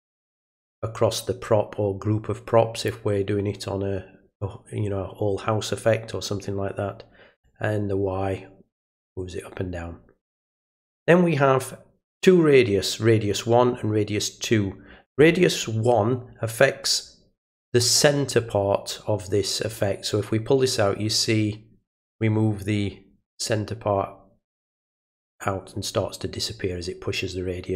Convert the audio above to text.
across the prop or group of props if we're doing it on a whole house effect or something like that, and the Y moves it up and down. Then we have two radius 1 and radius 2. Radius 1 affects the center part of this effect. So if we pull this out, you see we move the center part out and starts to disappear as it pushes the radius